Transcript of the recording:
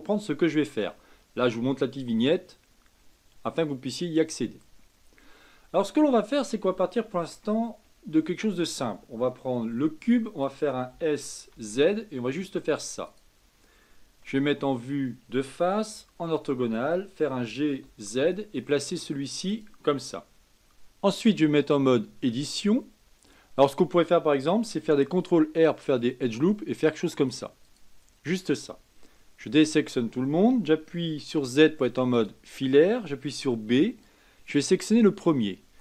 comprendre ce que je vais faire. Là, je vous montre la petite vignette afin que vous puissiez y accéder. Alors, ce que l'on va faire, c'est qu'on va partir pour l'instant de quelque chose de simple. On va prendre le cube, on va faire un SZ et on va juste faire ça. Je vais mettre en vue de face, en orthogonale, faire un GZ et placer celui-ci comme ça. Ensuite, je vais mettre en mode édition. Alors, ce qu'on pourrait faire par exemple, c'est faire des CTRL-R pour faire des edge loops et faire quelque chose comme ça. Juste ça. Je désélectionne tout le monde, j'appuie sur Z pour être en mode filaire, j'appuie sur B, je vais sélectionner le premier.